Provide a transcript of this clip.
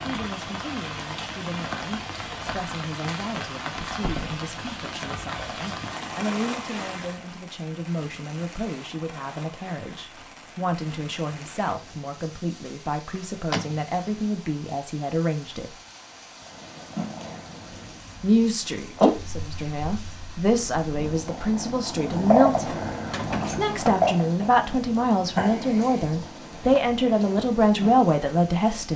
Stephen was continuing through the morning, expressing his anxiety at the fatigue and discomfort she was suffering, and alluding to entering into the change of motion and repose she would have in the carriage, wanting to assure himself more completely by presupposing that everything would be as he had arranged it. "Mews Street," said Mr. Hale. "This, I believe, is the principal street of Milton." Next afternoon, about 20 miles from Milton Northern, they entered on the little branch railway that led to Heston.